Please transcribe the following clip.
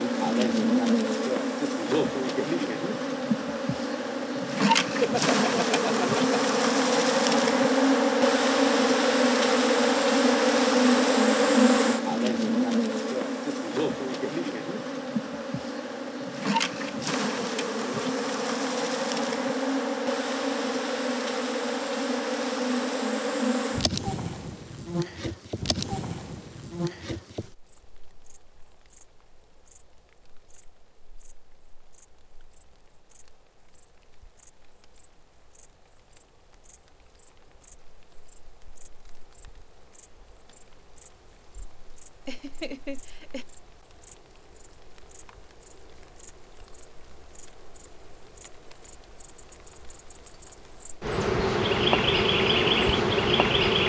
(no speech)